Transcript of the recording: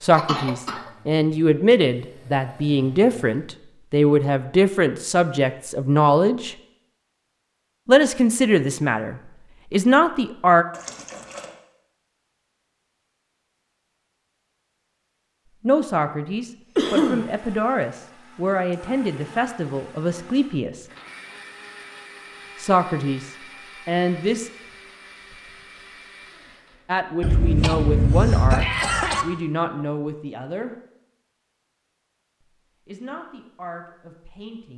Socrates: and you admitted that being different, they would have different subjects of knowledge? Let us consider this matter. Is not the art... No, Socrates, but from Epidaurus, where I attended the festival of Asclepius. Socrates: and this... at which we know with one art, we do not know with the other? Is not the art of painting